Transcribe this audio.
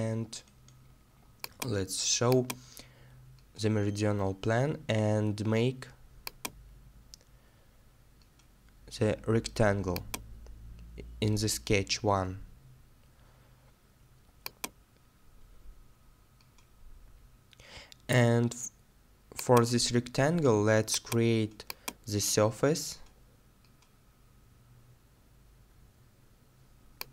and let's show the meridional plan and make the rectangle in the sketch 1. And for this rectangle, let's create the surface.